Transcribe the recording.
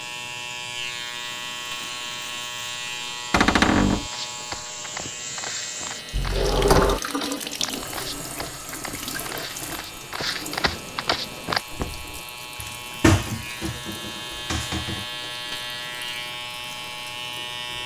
(no speech)